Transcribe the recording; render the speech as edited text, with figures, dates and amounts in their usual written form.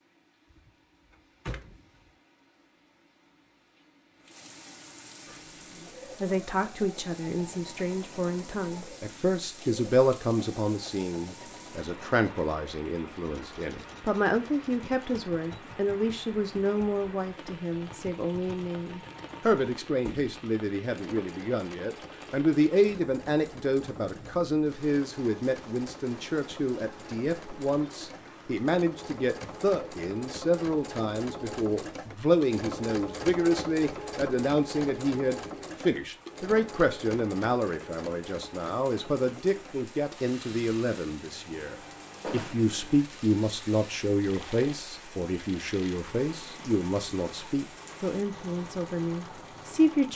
as they talk to each other in some strange foreign tongue. At first, Isabella comes upon the scene as a tranquilizing influence in it. But my Uncle Hugh kept his word, and Alicia was no more wife to him, save only in name. Herbert explained hastily that he hadn't really begun yet, and with the aid of an anecdote about a cousin of his who had met Winston Churchill at Dieppe once, he managed to get "the" in several times before blowing his nose vigorously and announcing that he had finished. The great question in the Mallory family just now is whether Dick will get into the 11 this year. If you speak, you must not show your face, or if you show your face, you must not speak. No influence over me. See if your